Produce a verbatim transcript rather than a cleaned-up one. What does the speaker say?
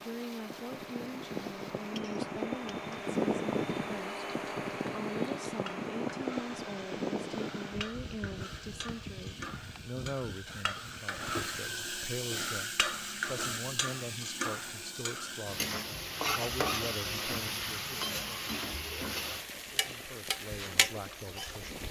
During our fourth viewing trial, when we were spending our hot season at the coast, our little son, eighteen months old, was taken very ill with dysentery. No, no, returned Krista, pale as death, pressing one hand on his heart and still exploding, while with the other he pointed to a first lay on the black velvet cushion.